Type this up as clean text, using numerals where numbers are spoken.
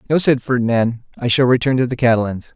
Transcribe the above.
No, said Ferdinand, I shall return to the Catalans.